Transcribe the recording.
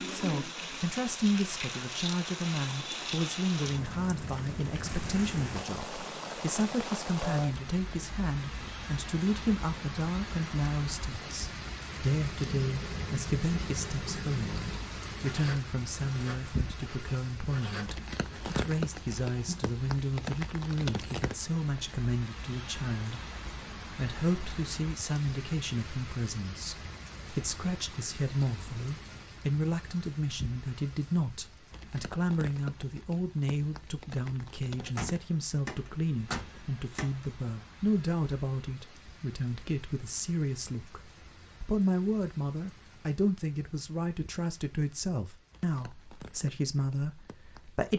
So, interesting discovered the charge of a man who was lingering hard by in expectation of the job. He suffered his companion to take his hand and to lead him up a dark and narrow steps. Day after day, as he bent his steps homeward, returning from some new effort to procure employment, Kit raised his eyes to the window of the little room he had so much commended to the child, and hoped to see some indication of her presence. Kit scratched his head mournfully, in reluctant admission that it did not, and clambering up to the old nail took down the cage and set himself to clean it and to feed the bird. "No doubt about it," returned Kit with a serious look. "Upon my word, mother, I don't think it was right to trust it to itself." "No," said his mother, "but